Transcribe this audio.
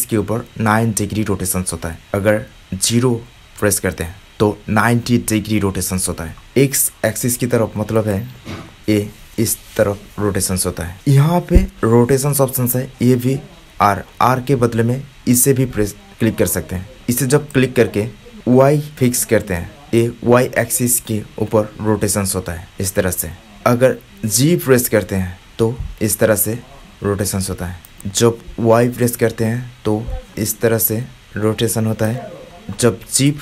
इसके ऊपर 9 degree rotations होता है। अगर 0 प्रेस करते हैं तो 90 डिग्री रोटेशंस होता है। एक्स एक्सिस की तरफ मतलब है ए, इस तरफ रोटेशंस होता है। यहाँ पे रोटेशंस ऑप्शंस है ए भी आर के बदले में इसे भी प्रेस क्लिक कर सकते हैं। इसे जब क्लिक करके वाई फिक्स करते हैं, ए वाई एक्सिस के ऊपर रोटेशंस होता है इस तरह से। अगर जी प्रेस करते हैं तो इस तरह से रोटेशंस होता है। जब वाई प्रेस करते हैं तो इस तरह से रोटेशन होता है। जब जी